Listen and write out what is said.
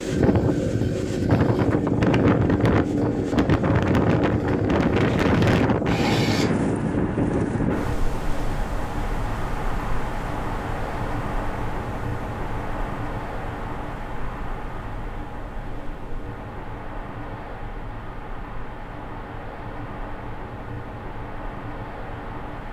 (no speech)